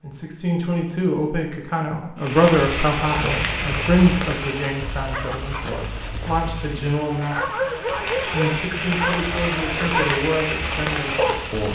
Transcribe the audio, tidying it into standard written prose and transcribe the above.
In 1622, Ope Kekano, a brother of Kauha'o, a friend of the Jamestown settlement, launched a general massacre. In 1624, he attempted a war of extermination.